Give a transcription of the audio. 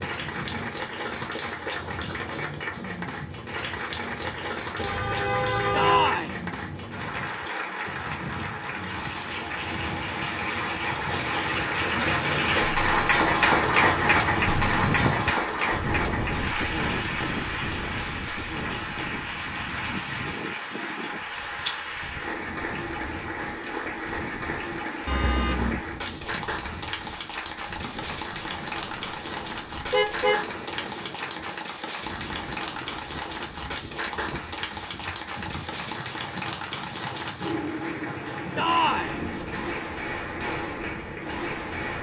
Die!